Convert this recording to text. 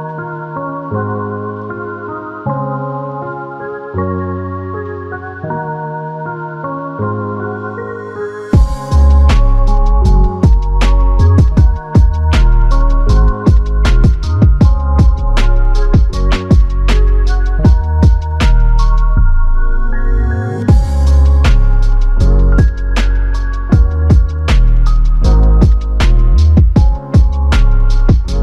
(no speech)